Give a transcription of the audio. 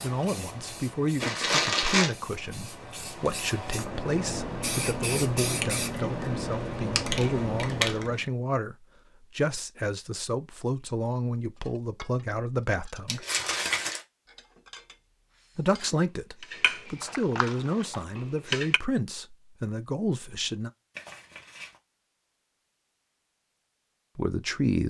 And all at once, before you can stick a pin in a cushion, what should take place is that the little boy duck felt himself being pulled along by the rushing water, just as the soap floats along when you pull the plug out of the bathtub. The ducks liked it, but still there was no sign of the fairy prince, and the goldfish did not. Were the trees